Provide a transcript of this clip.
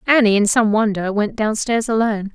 Annie, in some wonder, went downstairs alone.